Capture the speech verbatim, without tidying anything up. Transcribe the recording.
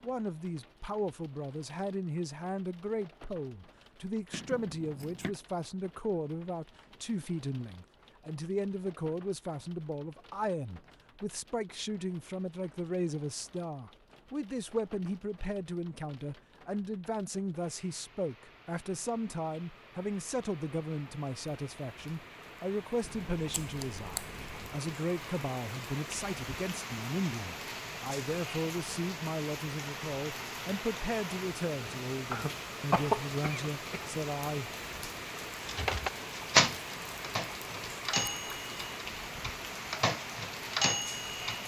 One of these powerful brothers had in his hand a great pole, to the extremity of which was fastened a cord of about two feet in length, and to the end of the cord was fastened a ball of iron, with spikes shooting from it like the rays of a star. With this weapon he prepared to encounter, and advancing thus he spoke. After some time, having settled the government to my satisfaction, I requested permission to resign, as a great cabal had been excited against me in England. I therefore received my letters of recall, and prepared to return to Old England. My dear Fragrantia, said I,